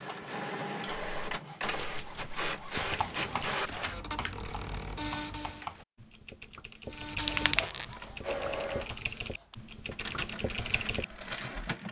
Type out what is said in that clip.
(no speech)